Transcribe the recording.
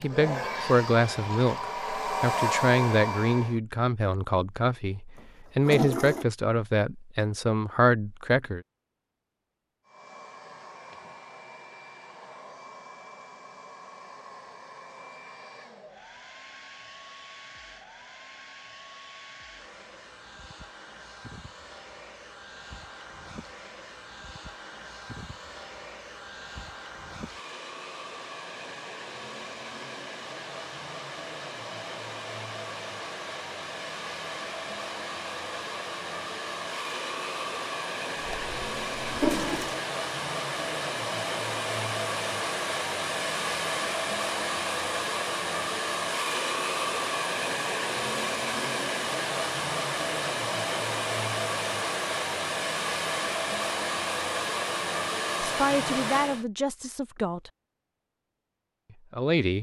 He begged for a glass of milk after trying that green-hued compound called coffee, and made his breakfast out of that and some hard crackers. To be that of the justice of God. A lady,